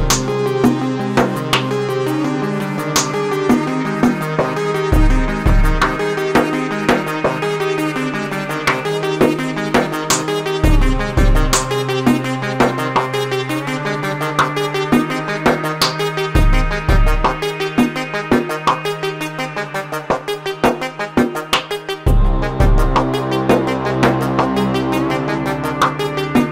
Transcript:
(no speech)